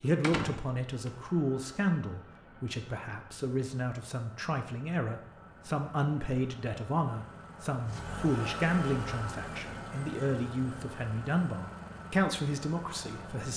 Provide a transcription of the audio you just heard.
He had looked upon it as a cruel scandal, which had perhaps arisen out of some trifling error, some unpaid debt of honour, some foolish gambling transaction in the early youth of Henry Dunbar. Counts for his democracy, for his